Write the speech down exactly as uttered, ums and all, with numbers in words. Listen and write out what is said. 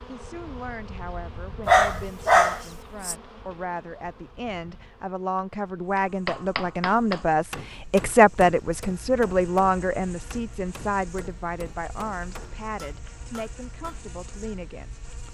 He soon learned, however, when he had been stopped in front, or rather at the end, of a long covered wagon that looked like an omnibus, except that it was considerably longer and the seats inside were divided by arms, padded, to make them comfortable to lean against.